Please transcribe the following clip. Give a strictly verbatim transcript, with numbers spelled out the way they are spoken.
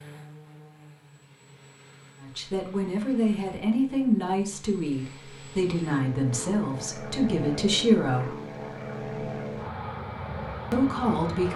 that whenever they had anything nice to eat, they denied themselves to give it to Shiro. So called because